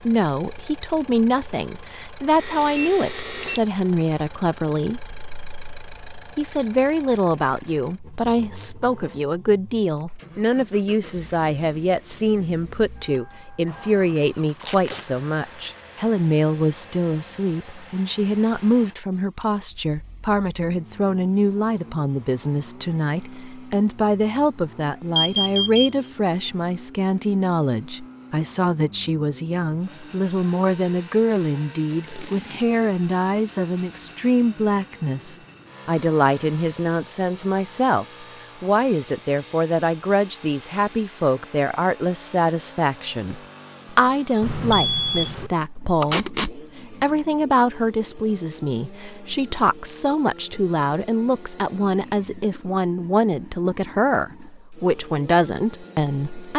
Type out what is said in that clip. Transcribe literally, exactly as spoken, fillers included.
"No, he told me nothing. That's how I knew it," said Henrietta cleverly. "He said very little about you, but I spoke of you a good deal." None of the uses I have yet seen him put to infuriate me quite so much. Helen Mayle was still asleep, and she had not moved from her posture. Parmiter had thrown a new light upon the business tonight, and by the help of that light I arrayed afresh my scanty knowledge. I saw that she was young, little more than a girl indeed, with hair and eyes of an extreme blackness. I delight in his nonsense myself. Why is it therefore that I grudge these happy folk their artless satisfaction? I don't like Miss Stackpole. Everything about her displeases me. She talks so much too loud and looks at one as if one wanted to look at her, which one doesn't, and